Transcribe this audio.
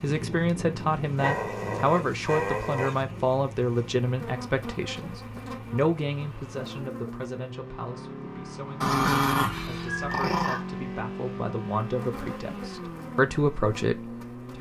His experience had taught him that, however short the plunder might fall of their legitimate expectations, no gang in possession of the presidential palace would be so incapable as to suffer itself to be baffled by the want of a pretext, or to approach it